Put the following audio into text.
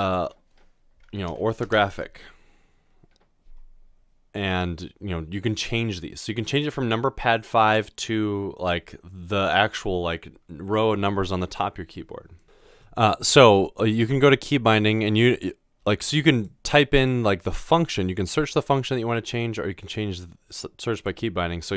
orthographic. And, you can change these. So you can change it from number pad 5 to, like, the actual, like, row of numbers on the top of your keyboard. So you can go to key binding, and you can type in, like, the function. You can search the function that you want to change, or you can search by key binding. So